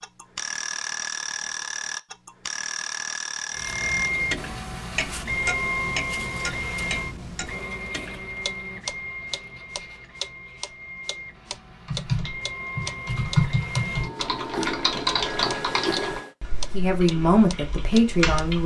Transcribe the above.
Every moment of the Patriot Army